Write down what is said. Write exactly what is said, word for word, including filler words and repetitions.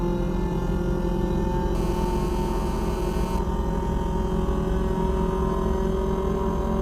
(no speech)